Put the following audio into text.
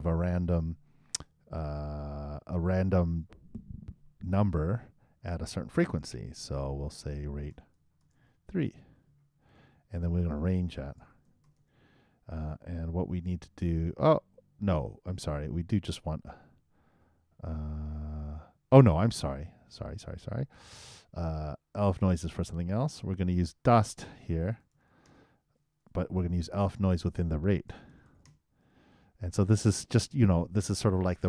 a random number at a certain frequency. So we'll say rate 3. And then we're going to range that. And what we need to do, oh, no, I'm sorry. We do just want, oh, no, I'm sorry. Sorry. Elf noise is for something else. We're going to use dust here, but we're going to use elf noise within the rate. And so this is just, this is sort of like the